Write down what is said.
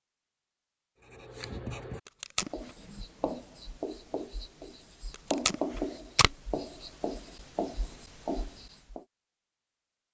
(no speech)